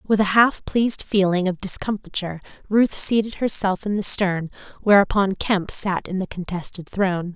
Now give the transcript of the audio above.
With a half-pleased feeling of discomfiture, Ruth seated herself in the stern, whereupon Kemp sat in the contested throne.